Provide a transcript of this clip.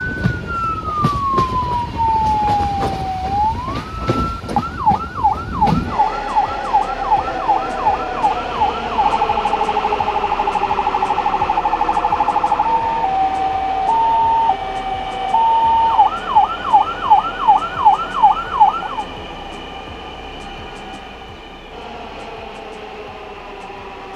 (no speech)